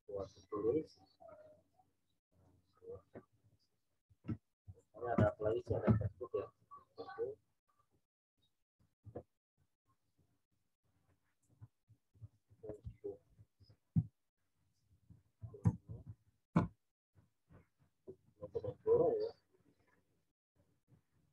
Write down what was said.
tulis. Ini ada apa lagi sih, ada Facebook ya. Facebook. Ya.